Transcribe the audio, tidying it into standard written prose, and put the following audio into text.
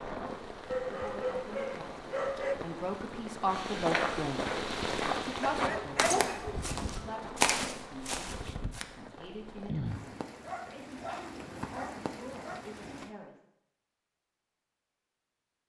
and broke a piece off the boat flame.